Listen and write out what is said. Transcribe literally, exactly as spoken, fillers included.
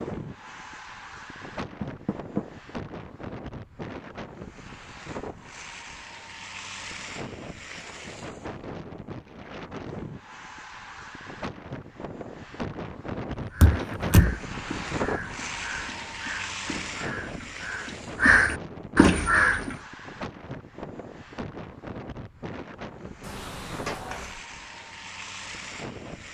(no speech)